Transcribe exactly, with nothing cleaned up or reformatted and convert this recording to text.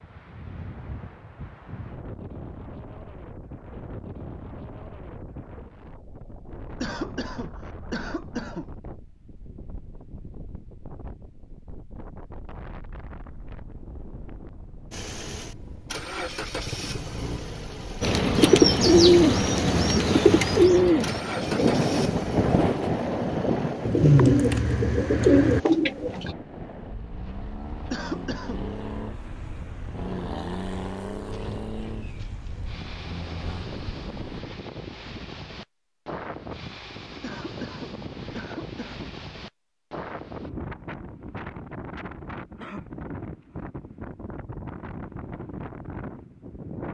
(no speech)